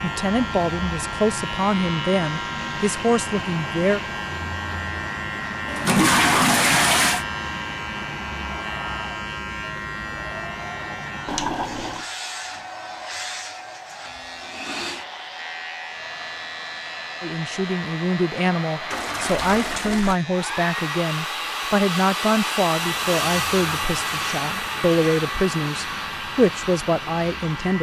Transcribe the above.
Lieutenant Baldwin was close upon him then, his horse looking very... in shooting a wounded animal, so I turned my horse back again, but had not gone far before I heard the pistol shot, stole away the prisoners, which was what I intended.